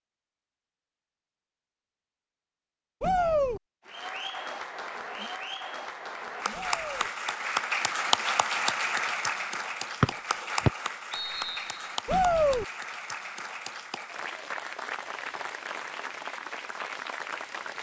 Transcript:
(no speech)